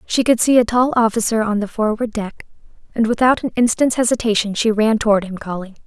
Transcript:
She could see a tall officer on the forward deck, and without an instant's hesitation she ran toward him, calling,